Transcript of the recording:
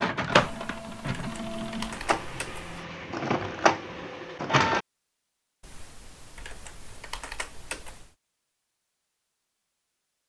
(no speech)